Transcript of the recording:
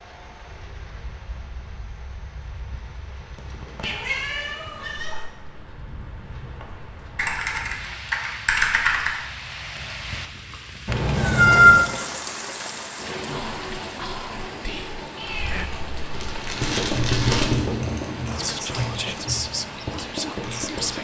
Lots of intelligence.